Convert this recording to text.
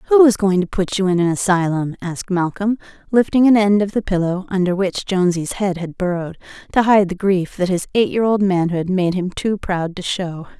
"Who is going to put you in an asylum?" asked Malcolm, lifting an end of the pillow under which Jonesy's head had burrowed, to hide the grief that his 8-year-old manhood made him too proud to show.